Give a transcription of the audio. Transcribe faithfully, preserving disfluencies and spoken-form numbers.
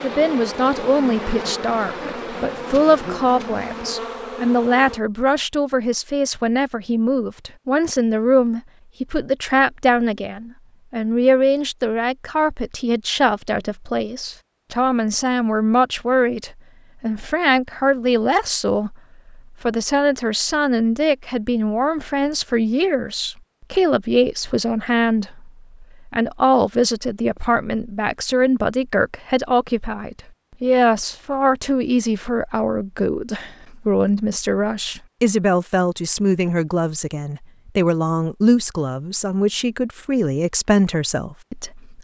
The bin was not only pitch dark, but full of cobwebs, and the latter brushed over his face whenever he moved. Once in the room, he put the trap down again, and rearranged the rag carpet he had shoved out of place. Tom and Sam were much worried, and Frank hardly less so, for the senator's son and Dick had been warm friends for years. Caleb Yates was on hand, and all visited the apartment Baxter and Buddy Girk had occupied. "Yes, far too easy for our good," groaned Mister Rush. Isabel fell to smoothing her gloves again. They were long, loose gloves on which she could freely expend herself.